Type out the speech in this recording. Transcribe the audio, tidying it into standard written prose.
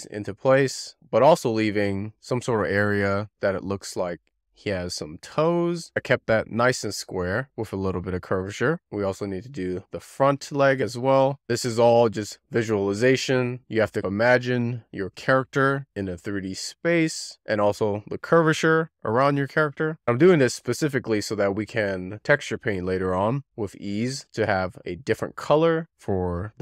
into place, but also leaving some sort of area that it looks like he has some toes. I kept that nice and square with a little bit of curvature. We also need to do the front leg as well. This is all just visualization. You have to imagine your character in a 3D space and also the curvature around your character. I'm doing this specifically so that we can texture paint later on with ease to have a different color for